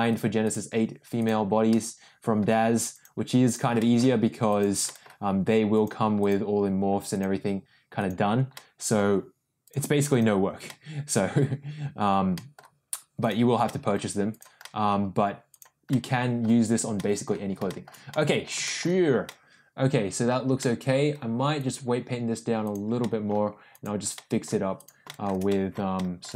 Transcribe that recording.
for Genesis 8 female bodies from Daz, which is kind of easier because they will come with all the morphs and everything kind of done. So it's basically no work. So, but you will have to purchase them. But you can use this on basically any clothing. Okay, sure. Okay, so that looks okay. I might just weight paint this down a little bit more, and I'll just fix it up with